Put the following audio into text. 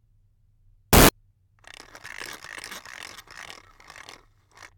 (no speech)